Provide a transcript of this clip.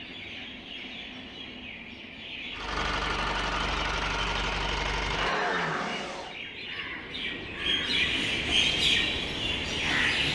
(no speech)